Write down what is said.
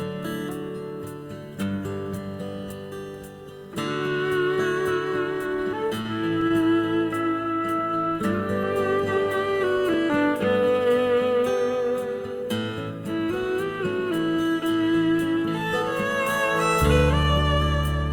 (no speech)